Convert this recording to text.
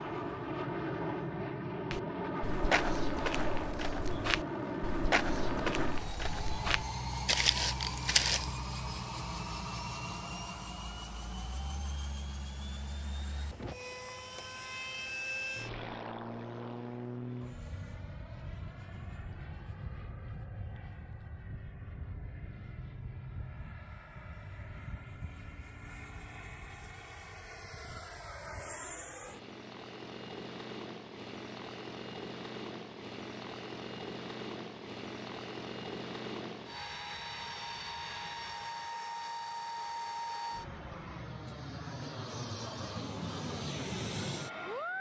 (no speech)